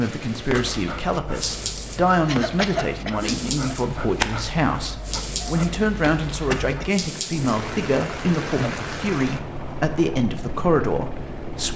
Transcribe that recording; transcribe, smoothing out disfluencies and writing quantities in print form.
of the conspiracy of Calipus, Dion was meditating one evening before the porch of his house, when he turned round and saw a gigantic female figure, in the form of a Fury, at the end of the corridor,